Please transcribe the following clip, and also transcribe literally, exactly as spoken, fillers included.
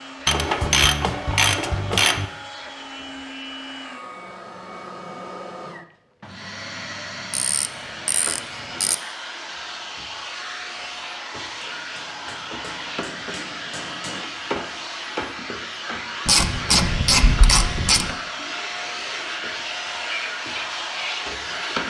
(no speech)